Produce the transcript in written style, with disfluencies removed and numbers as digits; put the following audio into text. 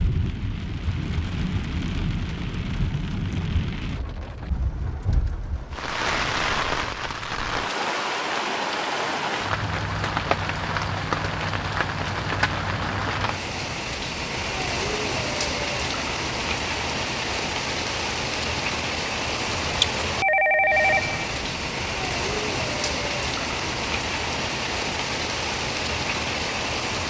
(no speech)